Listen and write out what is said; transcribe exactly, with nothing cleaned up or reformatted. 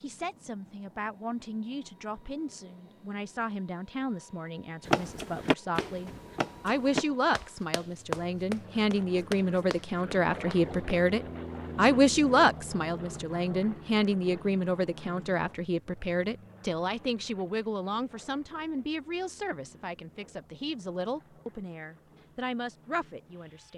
He said something about wanting you to drop in soon. When I saw him downtown this morning, answered Missus Butler softly. I wish you luck, smiled Mister Langdon, handing the agreement over the counter after he had prepared it. I wish you luck, smiled Mister Langdon, handing the agreement over the counter after he had prepared it. Still, I think she will wiggle along for some time and be of real service if I can fix up the heaves a little. Open air. That I must rough it, you understand.